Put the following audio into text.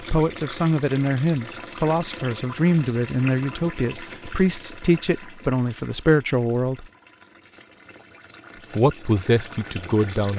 Poets have sung of it in their hymns. Philosophers have dreamed of it in their utopias. Priests teach it, but only for the spiritual world. What possessed you to go down